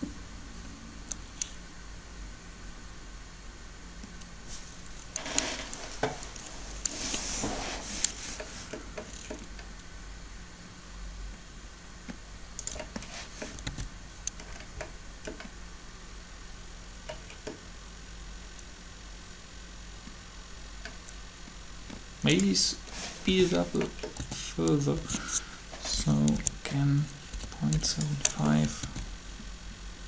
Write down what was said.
Maybe speed it up a little further. So again, 0.75.